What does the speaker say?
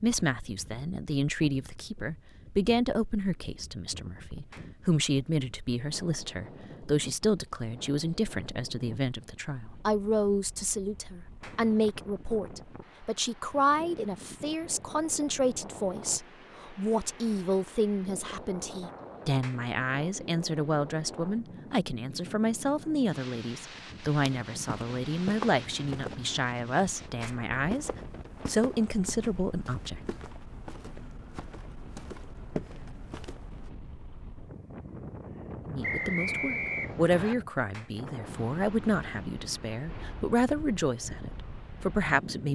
Miss Matthews then, at the entreaty of the keeper, began to open her case to Mr. Murphy, whom she admitted to be her solicitor, though she still declared she was indifferent as to the event of the trial. I rose to salute her and make report, but she cried in a fierce, concentrated voice, "What evil thing has happened here?" "Dan my eyes," answered a well-dressed woman. "I can answer for myself and the other ladies. Though I never saw the lady in my life, she need not be shy of us, Dan my eyes." So inconsiderable an object. Meet with the most work. Whatever your crime be, therefore, I would not have you despair, but rather rejoice at it, for perhaps it may